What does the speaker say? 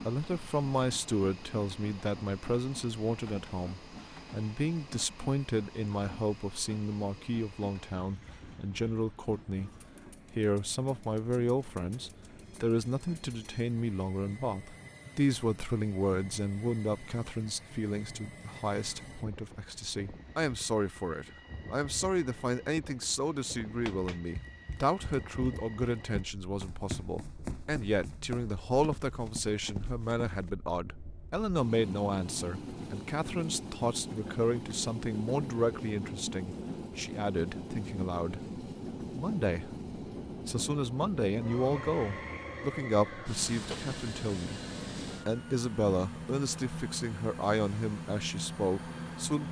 A letter from my steward tells me that my presence is wanted at home, and being disappointed in my hope of seeing the Marquis of Longtown and General Courtney, here some of my very old friends, there is nothing to detain me longer in Bath. These were thrilling words and wound up Catherine's feelings to the highest point of ecstasy. I am sorry for it. I am sorry to find anything so disagreeable in me. Doubt her truth or good intentions was impossible. And yet, during the whole of their conversation, her manner had been odd. Eleanor made no answer, and Catherine's thoughts recurring to something more directly interesting, she added, thinking aloud, Monday. So soon as Monday, and you all go. Looking up, perceived Captain Tilney, and Isabella, earnestly fixing her eye on him as she spoke, soon